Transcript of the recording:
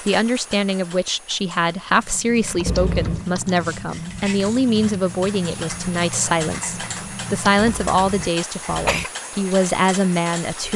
the understanding of which she had half-seriously spoken must never come, and the only means of avoiding it was tonight's silence, the silence of all the days to follow. He was as a man attuned